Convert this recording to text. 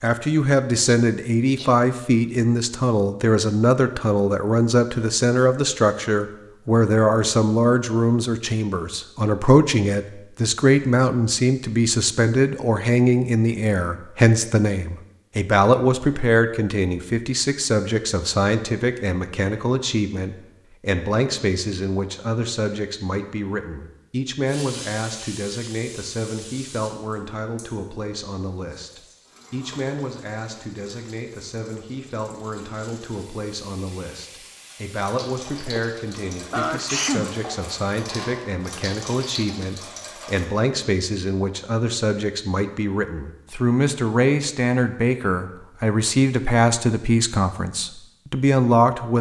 After you have descended 85 feet in this tunnel, there is another tunnel that runs up to the center of the structure where there are some large rooms or chambers. On approaching it, this great mountain seemed to be suspended or hanging in the air, hence the name. A ballot was prepared containing 56 subjects of scientific and mechanical achievement and blank spaces in which other subjects might be written. Each man was asked to designate the 7 he felt were entitled to a place on the list. Each man was asked to designate the 7 he felt were entitled to a place on the list. A ballot was prepared containing 56 subjects of scientific and mechanical achievement and blank spaces in which other subjects might be written. Through Mr. Ray Stannard Baker, I received a pass to the Peace Conference, to be unlocked with